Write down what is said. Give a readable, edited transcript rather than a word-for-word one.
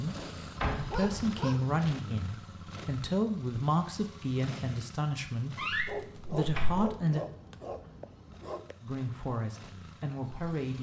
a person came running in, until, with marks of fear and astonishment, that a hot and a green forest, and were parading